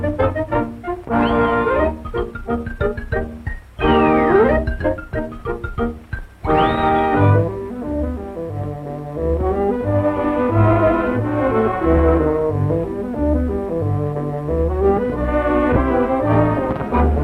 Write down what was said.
(no speech)